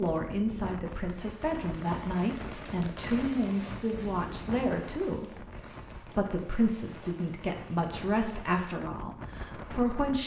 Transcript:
floor inside the prince's bedroom that night, and 2 men stood watch there too. But the princess didn't get much rest after all, for when